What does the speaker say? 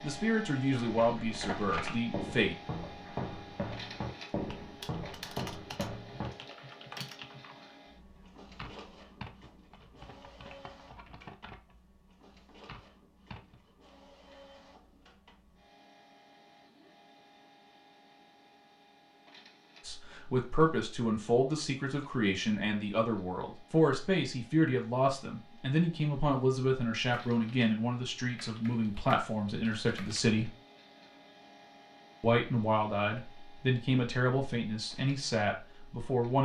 The spirits are usually wild beasts or birds that eat fate. With purpose to unfold the secrets of creation and the other world. For a space, he feared he had lost them, and then he came upon Elizabeth and her chaperone again in one of the streets of moving platforms that intersected the city. White and wild-eyed, then came a terrible faintness, and he sat before one